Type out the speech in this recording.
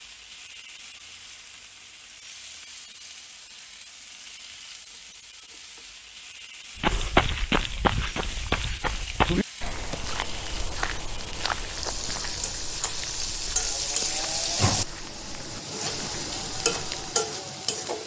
(no speech)